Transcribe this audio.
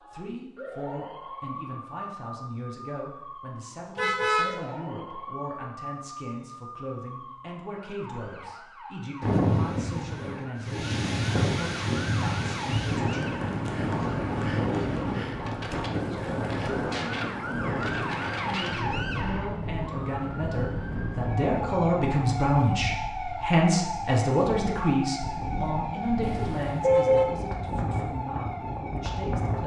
3, 4, and even 5,000 years ago, when the savages of Central Europe wore untanned skins for clothing and were cave dwellers, Egypt was a high social organization. And organic matter, that their color becomes brownish. Hence, as the waters decrease, on inundated lands is deposited food from lava, which takes the place